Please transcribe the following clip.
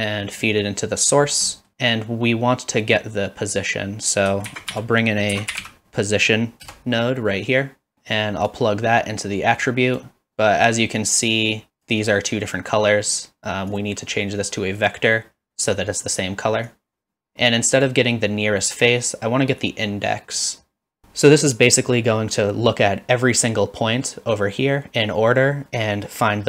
and feed it into the source. And we want to get the position. So I'll bring in a position node right here, and I'll plug that into the attribute. But as you can see, these are two different colors. We need to change this to a vector so that it's the same color. And instead of getting the nearest face, I want to get the index. So this is basically going to look at every single point over here in order and find